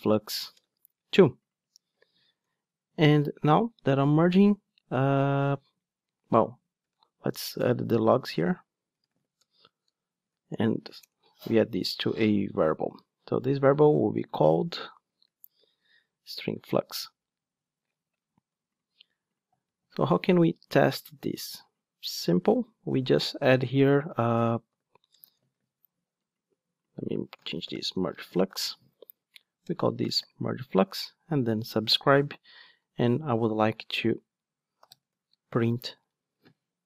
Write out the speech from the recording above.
flux 2. And now that I'm merging, well, let's add the logs here, and we add this to a variable. So this variable will be called string flux. So how can we test this? Simple, we just add here, let me change this merge flux. We call this merge flux and then subscribe, and I would like to print